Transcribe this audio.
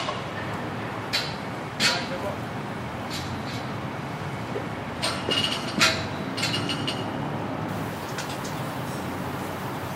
(no speech)